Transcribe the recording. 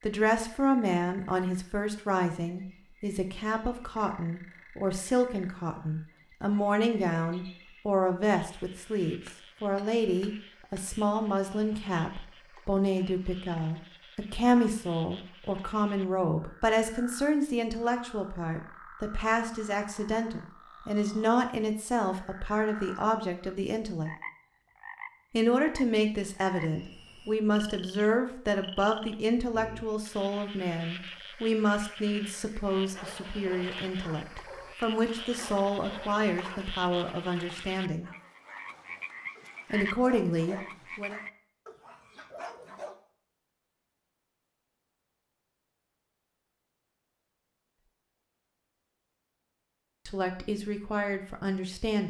The dress for a man on his first rising is a cap of cotton or silken cotton, a morning gown, or a vest with sleeves. For a lady, a small muslin cap, bonnet de Piquard, a camisole or common robe. But as concerns the intellectual part, the past is accidental and is not in itself a part of the object of the intellect. In order to make this evident, we must observe that above the intellectual soul of man, we must needs suppose a superior intellect, from which the soul acquires the power of understanding. And accordingly, intellect is required for understanding.